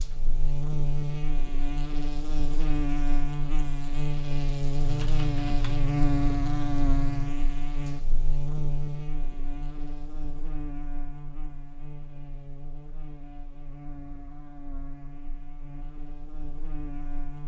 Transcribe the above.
(no speech)